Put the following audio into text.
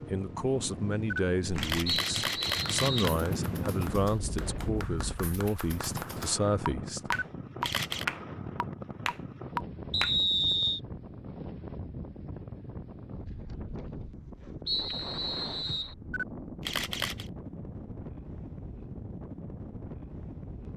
In the course of many days and weeks, Sunrise had advanced its quarters from northeast to southeast.